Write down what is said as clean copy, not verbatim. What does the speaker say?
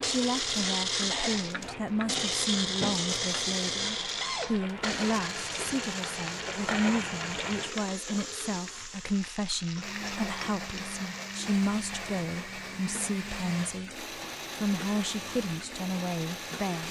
She left her there for a period that must have seemed long to this lady, who at last seated herself with a movement which was in itself a confession of helplessness. She must go and see Pansy. From her she couldn't turn away, bear